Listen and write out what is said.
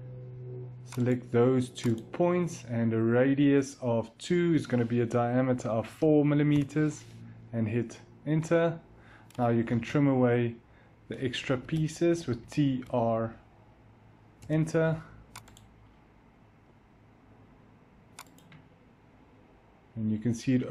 Select those 2 points, and a radius of 2 is going to be a diameter of 4 millimeters, and hit enter. Now you can trim away the extra pieces with TR, enter, and you can see it